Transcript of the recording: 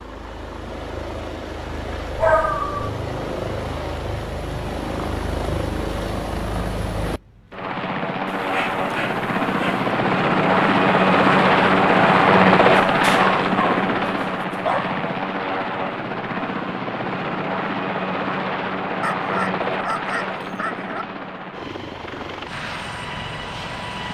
(no speech)